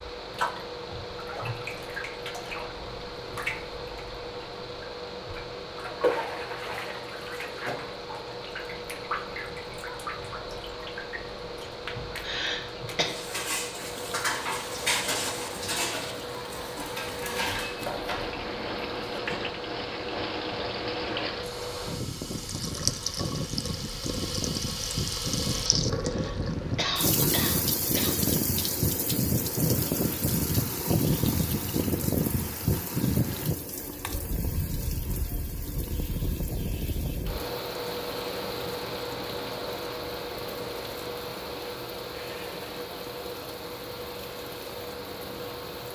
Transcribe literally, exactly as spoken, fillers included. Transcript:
(no speech)